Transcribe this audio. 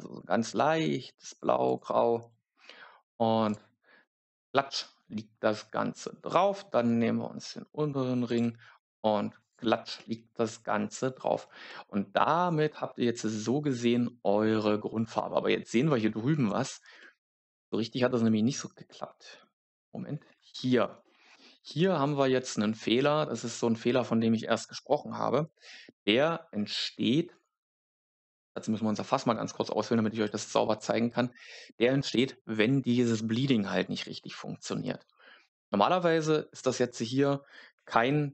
so ganz leichtes Blau-Grau und glatt liegt das Ganze drauf. Dann nehmen wir uns den unteren Ring und glatt liegt das Ganze drauf. Und damit habt ihr jetzt so gesehen eure Grundfarbe. Aber jetzt sehen wir hier drüben was. So richtig hat das nämlich nicht so geklappt. Moment, hier. Hier haben wir jetzt einen Fehler. Das ist so ein Fehler, von dem ich erst gesprochen habe. Der entsteht, dazu müssen wir unser Fass mal ganz kurz auswählen, damit ich euch das sauber zeigen kann. Der entsteht, wenn dieses Bleeding halt nicht richtig funktioniert. Normalerweise ist das jetzt hier kein